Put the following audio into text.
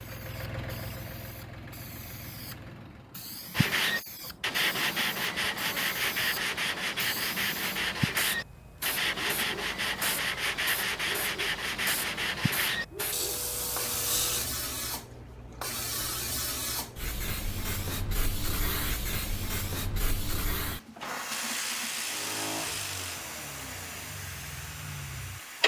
(no speech)